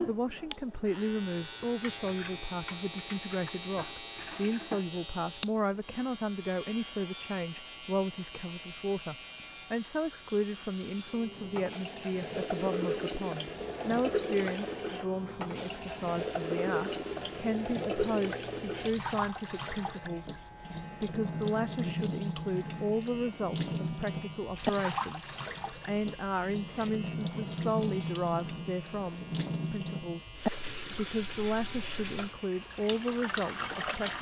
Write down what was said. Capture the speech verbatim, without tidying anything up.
The washing completely removes all the soluble part of the disintegrated rock. The insoluble part, moreover, cannot undergo any further change while it is covered with water, and so excluded from the influence of the atmosphere at the bottom of the pond. No experience drawn from the exercise of the art can be opposed to true scientific principles, because the latter should include all the results of practical operations, and are in some instances solely derived therefrom. Principles, because the latter should include all the results of practical